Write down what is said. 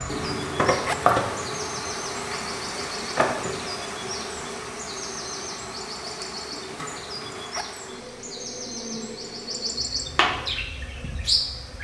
(no speech)